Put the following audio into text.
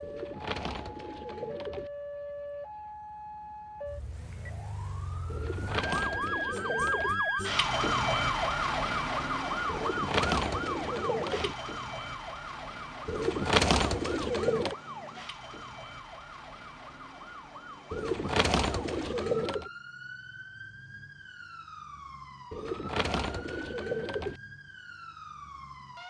(no speech)